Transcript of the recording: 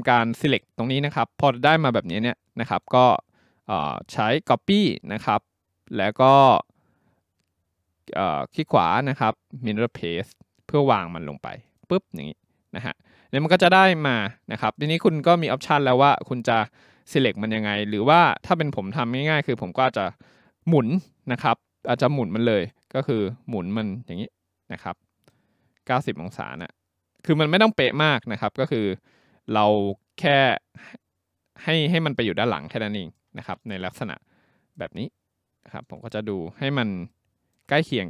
การ select ตรงนี้นะครับพอได้มาแบบนี้เนี่ยนะครับก็ใช้ copy นะครับแล้วก็คลิกขวานะครับ mirror paste เพื่อวางมันลงไปปุ๊บอย่างนี้นะฮะแล้วมันก็จะได้มานะครับทีนี้คุณก็มีออปชันแล้วว่าคุณจะ select มันยังไงหรือว่าถ้าเป็นผมทำง่ายๆคือผมก็จะหมุนนะครับอาจจะหมุนมันเลยก็คือหมุนมันอย่างนี้นะครับ90 องศานะคือมันไม่ต้องเป๊ะมากนะครับก็คือเราแค่ให้มันไปอยู่ด้านหลังแค่นั้นเองนะครับในลักษณะแบบนี้นะครับผมก็จะดูให้มันใกล้เคียง